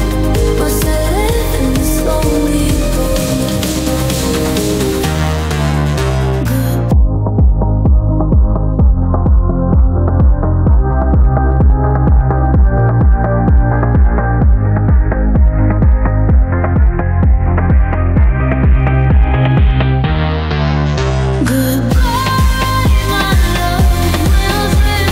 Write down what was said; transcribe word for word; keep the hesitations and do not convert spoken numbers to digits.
(no speech)